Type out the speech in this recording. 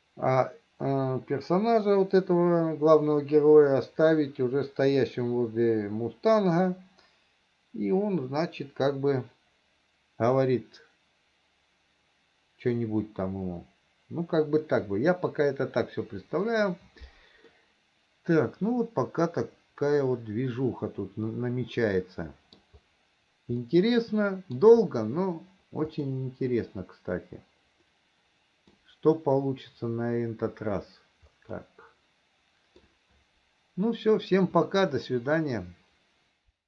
А персонажа вот этого главного героя оставить уже стоящим возле мустанга. И он, значит, как бы говорит что-нибудь там ему. Ну, как бы так бы. Я пока это так все представляю. Так, ну вот пока такая вот движуха тут намечается. Интересно, долго, но очень интересно, кстати. Что получится на этот раз. Так. Ну все, всем пока, до свидания.